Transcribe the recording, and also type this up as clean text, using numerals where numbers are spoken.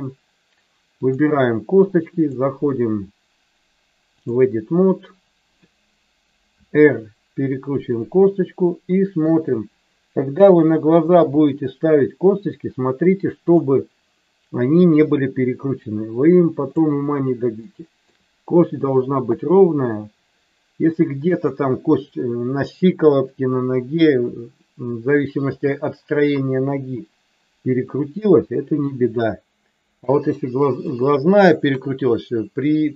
Выбираем косточки, заходим в Edit Mode, R, перекручиваем косточку и смотрим. Когда вы на глаза будете ставить косточки, смотрите, чтобы они не были перекручены. Вы им потом ума не дадите. Кость должна быть ровная. Если где-то там кость на щиколотке, на ноге, в зависимости от строения ноги, перекрутилась, это не беда. А вот если глазная перекрутилась, при